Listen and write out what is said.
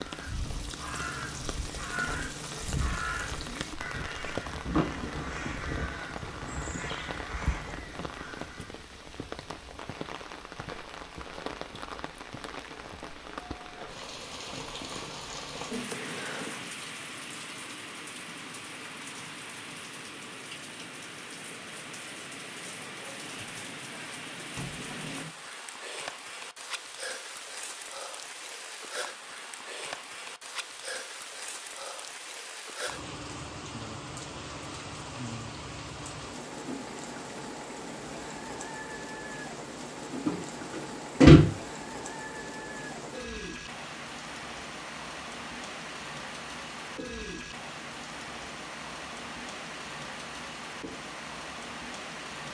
(no speech)